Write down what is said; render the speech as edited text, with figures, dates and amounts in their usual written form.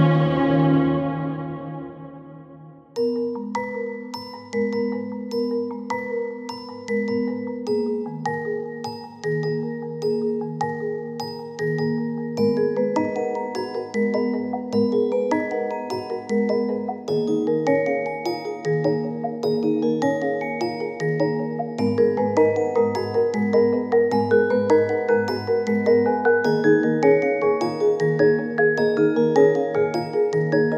(no speech)